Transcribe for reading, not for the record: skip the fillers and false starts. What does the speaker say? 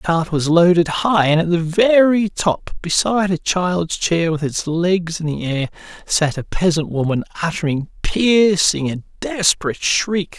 cart was loaded high, and at the very top, beside a child's chair with its legs in the air, sat a peasant woman uttering piercing and desperate shrieks.